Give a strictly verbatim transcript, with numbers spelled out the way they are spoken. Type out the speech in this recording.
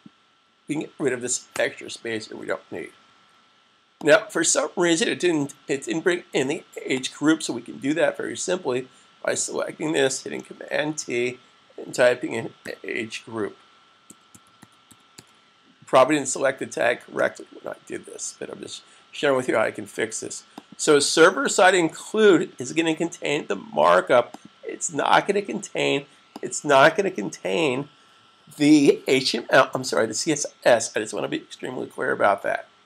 we can get rid of this extra space that we don't need. Now, for some reason, it didn't, it didn't bring in the H group, so we can do that very simply by selecting this, hitting Command T, and typing in H group. Probably didn't select the tag correctly when I did this, but I'm just sharing with you how I can fix this. So server-side include is going to contain the markup. It's not going to contain, it's not going to contain the H T M L, I'm sorry, the C S S. I just want to be extremely clear about that.